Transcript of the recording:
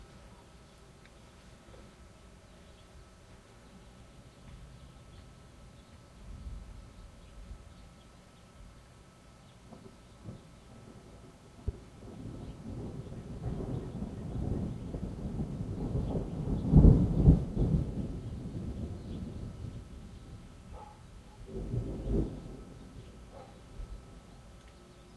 (no speech)